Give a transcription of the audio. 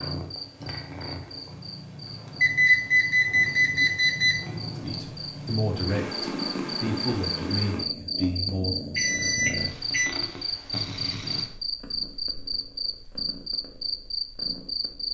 The more direct, the fuller of meaning, the more